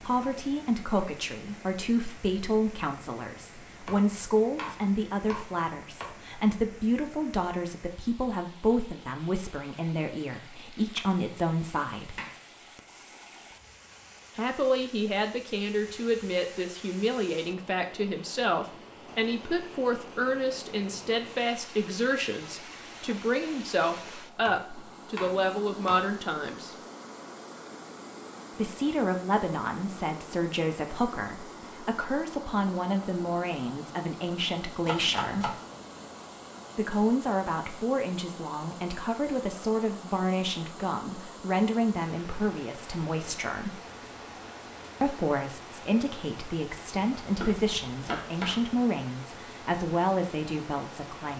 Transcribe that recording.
Poverty and coquetry are two fatal counselors. One scolds and the other flatters, and the beautiful daughters of the people have both of them whispering in their ear, each on its own side. Happily he had the candour to admit this humiliating fact to himself, and he put forth earnest and steadfast exertions to bring himself up to the level of modern times. The cedar of Lebanon, said Sir Joseph Hooker, occurs upon one of the moraines of an ancient glacier. The cones are about 4 inches long and covered with a sort of varnish and gum, rendering them impervious to moisture. Forests indicate the extent and positions of ancient moraines as well as they do belts of climate.